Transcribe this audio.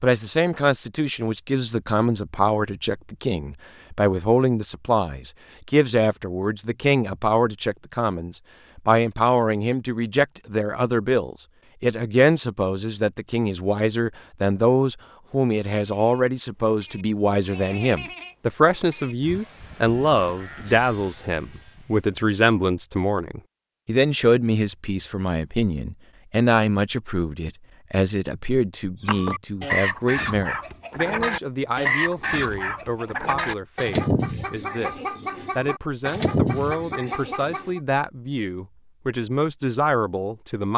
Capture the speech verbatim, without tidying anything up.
but as the same constitution which gives the commons a power to check the king by withholding the supplies, gives afterwards the king a power to check the commons by empowering him to reject their other bills. It again supposes that the king is wiser than those whom it has already supposed to be wiser than him. The freshness of youth and love dazzles him with its resemblance to morning. He then showed me his piece for my opinion, and I much approved it, as it appeared to me to have great merit. The advantage of the ideal theory over the popular faith is this, that it presents the world in precisely that view which is most desirable to the mind.